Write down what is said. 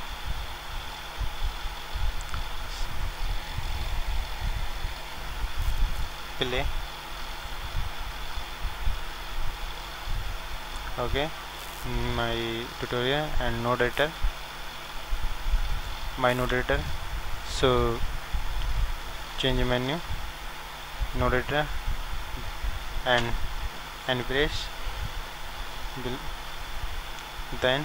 play. Okay, my tutorial and node editor, my node editor. So change menu, node editor, and press, then